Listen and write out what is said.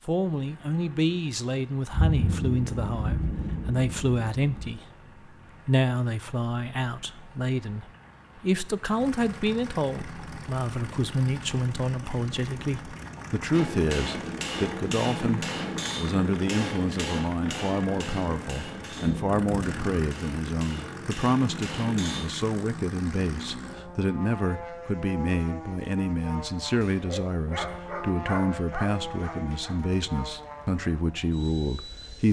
Formerly, only bees laden with honey flew into the hive, and they flew out empty. Now they fly out laden. If the count had been at all, Marfa Kuzminich went on apologetically. The truth is that Godolphin was under the influence of a mind far more powerful and far more depraved than his own. The promised atonement was so wicked and base that it never could be made by any man sincerely desirous to atone for past wickedness and baseness, country which he ruled.